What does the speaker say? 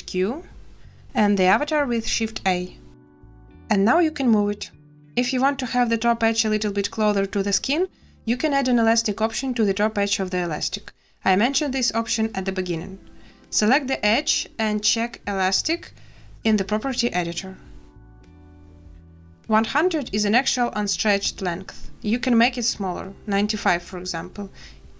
Q, and the avatar with Shift A. And now you can move it. If you want to have the top edge a little bit closer to the skin, you can add an elastic option to the top edge of the elastic. I mentioned this option at the beginning. Select the edge and check Elastic in the property editor. 100 is an actual unstretched length. You can make it smaller, 95 for example.